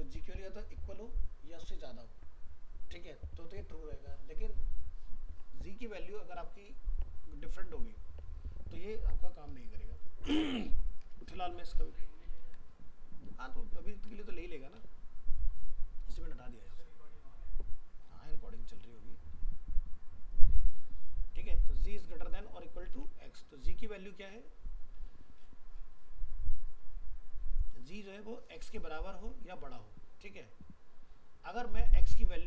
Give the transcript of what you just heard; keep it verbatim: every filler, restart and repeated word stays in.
तो G Q L या तो इक्वल हो या उससे ज़्यादा हो, ठीक है, तो तो ये ट्रू रहेगा। लेकिन जी की वैल्यू अगर आपकी डिफरेंट होगी तो ये आपका काम नहीं करेगा। फिलहाल मैं इसका हाँ तो अभी के लिए तो ले ही लेगा ना, इसे मैंने हटा दिया है। हाँ रिकॉर्डिंग चल रही होगी, ठीक है। तो z इज ग्रेटर देन और इक्वल टू x, तो z की वैल्यू क्या है, z जो है वो x के बराबर हो या बड़ा हो, ठीक है। अगर मैं x की वैल्यू